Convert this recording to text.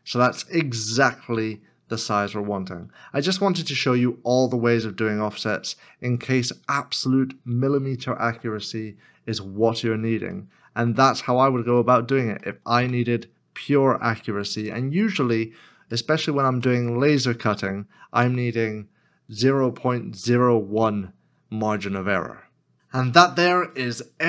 So that's exactly the size we're wanting. I just wanted to show you all the ways of doing offsets in case absolute millimeter accuracy is what you're needing. And that's how I would go about doing it if I needed pure accuracy. And usually, especially when I'm doing laser cutting, I'm needing 0.01 margin of error. And that there is